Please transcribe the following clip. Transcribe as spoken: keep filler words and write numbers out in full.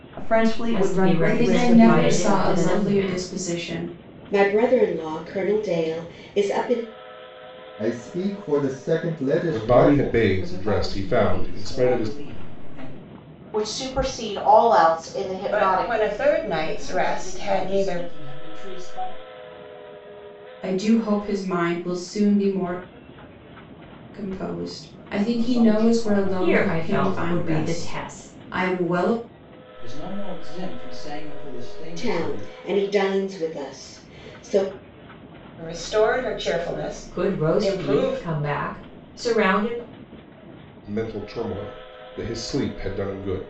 A French fleet was run great risk of never saw a lovelier disposition. My brother-in-law, Colonel Dale, is up in... I speak for the second letter... When Bobby had bathed and dressed, he found, in spite of his... which supersede all else in the hypnotic... But when a third night's rest had neither... I do hope his mind will soon be more composed. I think he knows where alone Here, I felt would be the test. I am well... There's no more exempt from saying for this thing... Town, and he dines with us. So... Restored her cheerfulness. Good roast beef come back. Surrounded... Mental turmoil, that his sleep had done him good.